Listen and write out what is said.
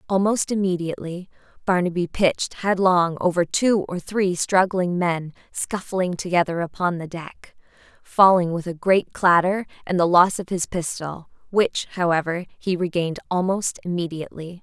Almost immediately, Barnaby pitched headlong over 2 or 3 struggling men scuffling together upon the deck, falling with a great clatter and the loss of his pistol, which, however, he regained almost immediately.